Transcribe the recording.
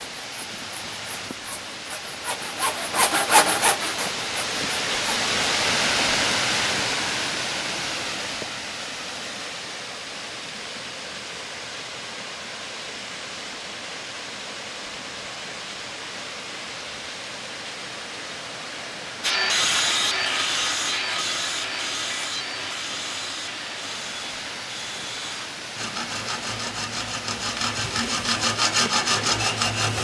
(no speech)